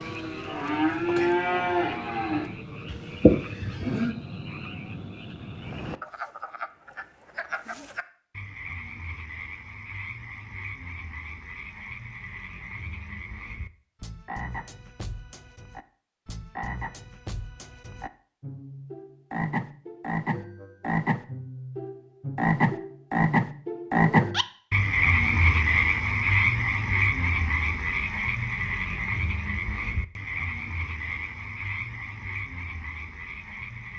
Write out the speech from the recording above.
(no speech)